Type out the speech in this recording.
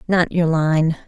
not your line.